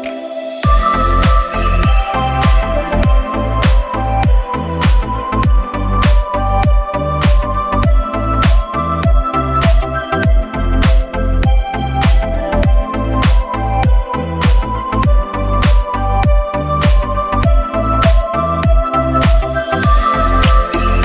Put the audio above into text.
(no speech)